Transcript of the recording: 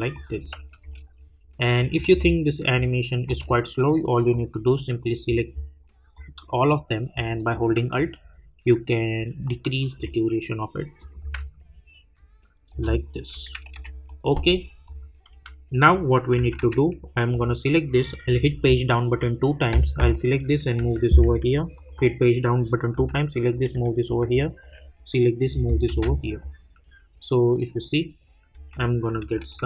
like this. And if you think this animation is quite slow, all you need to do is simply select all of them, and by holding Alt you can decrease the duration of it like this. Okay, now what we need to do, I'm gonna select this, I'll hit page down button 2 times, I'll select this and move this over here, hit page down button 2 times, select this, move this over here, select this, move this over here. So if you see, I'm gonna get some